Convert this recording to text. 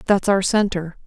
That's our center.